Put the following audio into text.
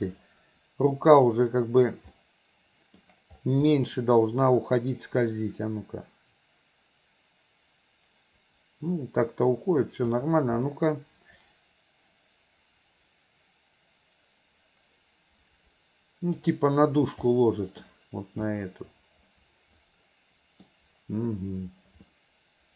Рука уже как бы меньше должна уходить, скользить. А ну-ка. Ну, так-то уходит, все нормально. А ну-ка. Ну, типа на дужку ложит. Вот на эту. Угу.